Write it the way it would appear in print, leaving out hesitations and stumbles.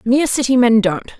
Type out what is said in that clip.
Mere city men don't.